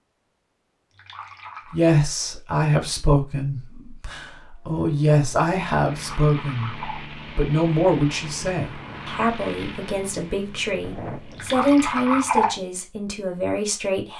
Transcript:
Yes, I have spoken. Oh, yes, I have spoken. But no more would she say. Happily against a big tree, setting tiny stitches into a very straight